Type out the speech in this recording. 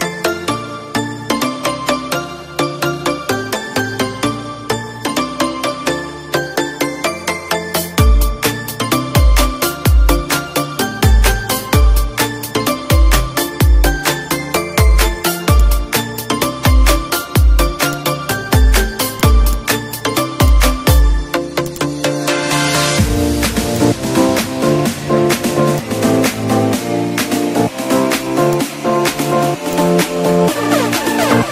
(no speech)